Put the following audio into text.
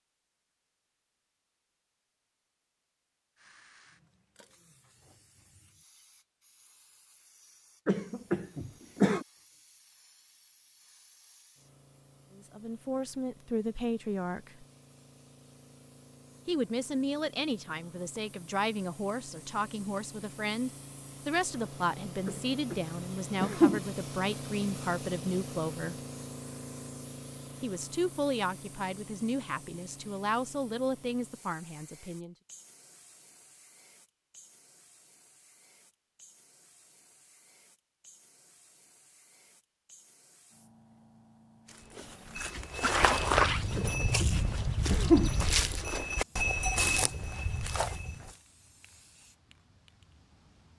Of enforcement through the Patriarch. He would miss a meal at any time for the sake of driving a horse or talking horse with a friend. The rest of the plot had been seeded down and was now covered with a bright green carpet of new clover. He was too fully occupied with his new happiness to allow so little a thing as the farmhand's opinion to...